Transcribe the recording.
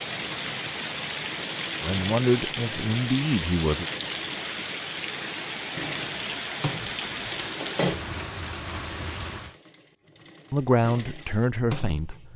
and wondered if indeed he was. On the ground turned her faint,